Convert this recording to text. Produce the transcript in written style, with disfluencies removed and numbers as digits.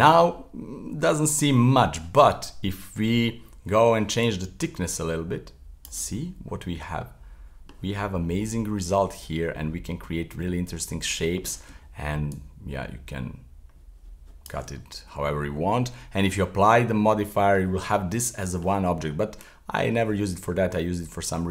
Now, doesn't seem much, but if we go and change the thickness a little bit, see what we have. We have amazing result here, and we can create really interesting shapes, and yeah, you can cut it however you want. And if you apply the modifier, you will have this as a one object, but I never use it for that. I use it for some